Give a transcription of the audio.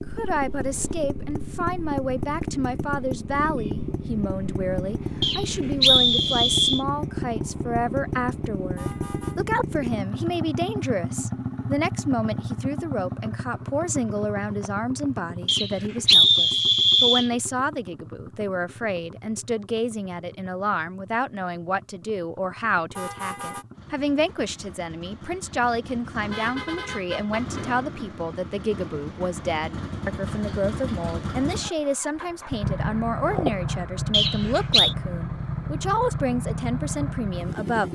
Could I but escape and find my way back to my father's valley, he moaned wearily, I should be willing to fly small kites forever afterward. Look out for him, he may be dangerous. The next moment he threw the rope and caught poor Zingle around his arms and body so that he was helpless. But when they saw the Gigaboo, they were afraid and stood gazing at it in alarm without knowing what to do or how to attack it. Having vanquished his enemy, Prince Jollykin climbed down from the tree and went to tell the people that the Gigaboo was dead. Darker from the growth of mold, and this shade is sometimes painted on more ordinary cheddars to make them look like Coon, which always brings a 10% premium above